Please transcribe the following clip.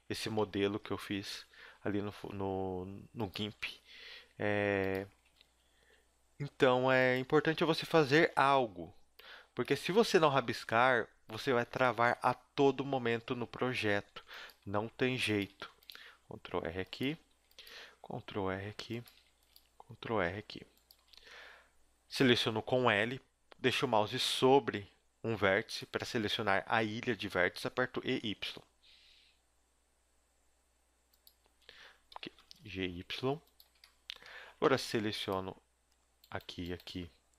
esse modelo que eu fiz ali no GIMP. Então é importante você fazer algo, porque se você não rabiscar, você vai travar a todo momento no projeto. Não tem jeito. Ctrl R aqui, Ctrl R aqui, Ctrl R aqui. Seleciono com L, deixo o mouse sobre um vértice para selecionar a ilha de vértices, aperto EY. GY. Agora seleciono aqui